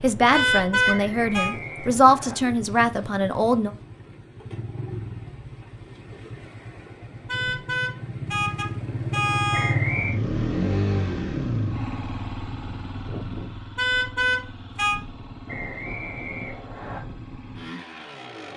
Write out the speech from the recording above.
His bad friends, when they heard him, resolved to turn his wrath upon an old gnome.